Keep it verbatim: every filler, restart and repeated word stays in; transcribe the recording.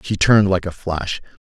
He turned like a flash.